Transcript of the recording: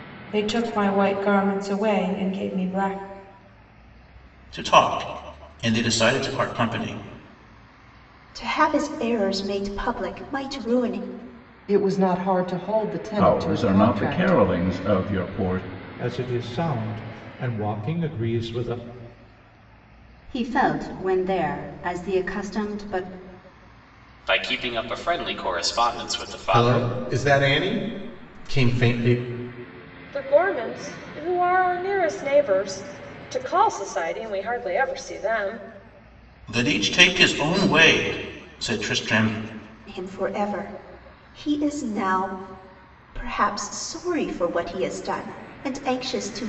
They took my white garments away and gave me black. To talk, and they decided to part company. To have his errors made public might ruin him. It was not hard to hold the tenant to his contract. Ours are not the carolings of your port. As it is sound, and walking agrees with them. He felt, when there, as the accustomed but... By keeping up a friendly correspondence with the father... Hello? Is that Annie? Came faintly. The Gormans, who are our nearest neighbors. To call society, and we hardly ever see them. Let each take his own way, said Tristram. Him forever. He is now perhaps sorry for what he has done, and anxious to